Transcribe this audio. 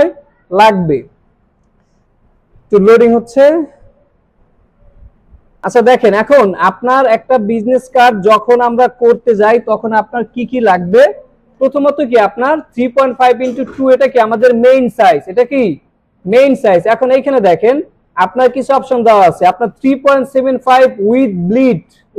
লাগবে। তো লোডিং হচ্ছে। আচ্ছা দেখেন, এখন আপনার একটা বিজনেস কার্ড যখন আমরা করতে যাই তখন আপনার কি কি লাগবে। প্রথমত কি আপনার 3.5x2 এটা কি আমাদের মেইন সাইজ, এটা কি মেইন সাইজ। এখন এইখানে দেখেন আপনার কিছু অপশন দেওয়া আছে, আপনার 3.75 উইথ ব্লিড